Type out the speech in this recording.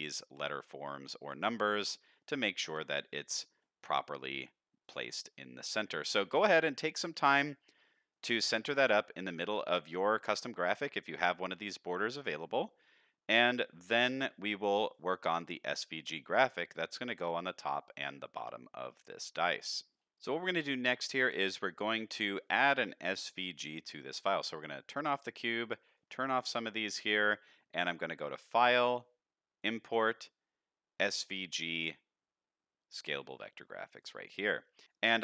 these letter forms or numbers to make sure that it's properly placed in the center. So go ahead and take some time to center that up in the middle of your custom graphic if you have one of these borders available. And then we will work on the SVG graphic that's going to go on the top and the bottom of this dice. So what we're going to do next here is we're going to add an SVG to this file. So we're going to turn off the cube, turn off some of these here, and I'm going to go to File, Import, SVG, Scalable Vector Graphics right here. And